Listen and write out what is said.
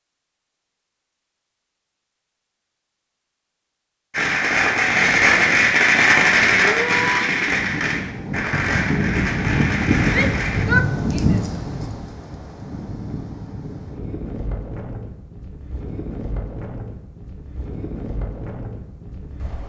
(no speech)